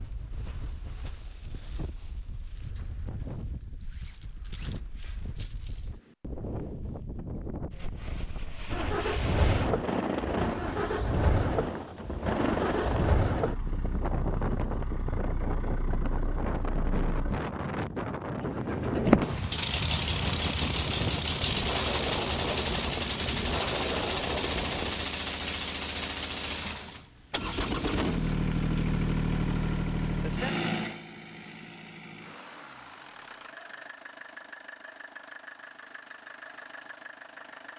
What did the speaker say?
(no speech)